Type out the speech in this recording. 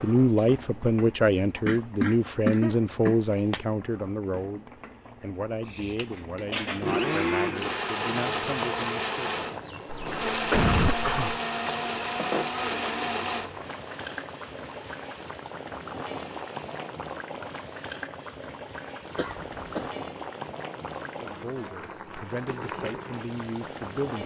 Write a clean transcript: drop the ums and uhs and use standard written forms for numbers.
the new life upon which I entered, the new friends and foes I encountered on the road, and what I did and what I did not, were matters that do not come within the scope. The boulder prevented the site from being used for building